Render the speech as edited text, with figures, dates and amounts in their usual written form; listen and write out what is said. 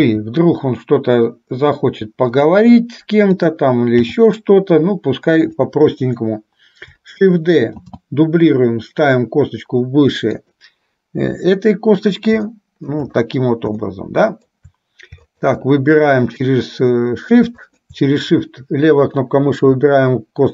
вдруг он что-то захочет поговорить с кем-то там или еще что-то, ну пускай по-простенькому. Shift-D дублируем, ставим косточку выше этой косточки, ну таким вот образом, да. Так, выбираем через Shift левая кнопка мыши, выбираем косточку.